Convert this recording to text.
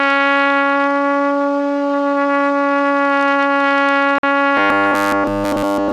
(no speech)